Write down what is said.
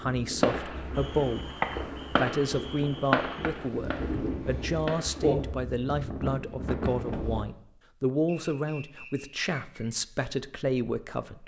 honey soft, a bowl, platters of green bark wickerwork, a jar stained by the lifeblood of the god of wine. The walls around with chaff and spattered clay were covered.